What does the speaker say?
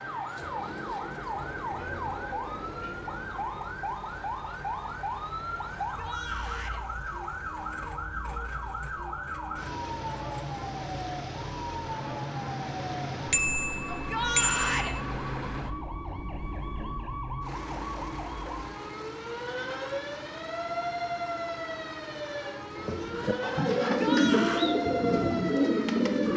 (no speech)